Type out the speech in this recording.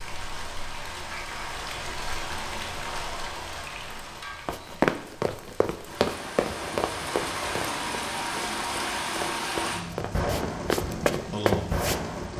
(no speech)